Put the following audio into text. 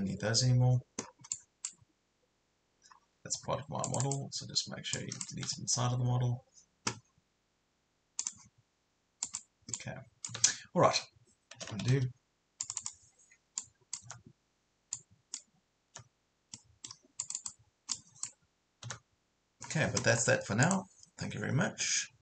need those anymore. That's part of my model, so just make sure you delete it inside of the model. Okay. Alright. Undo. Okay, but that's that for now. Thank you very much.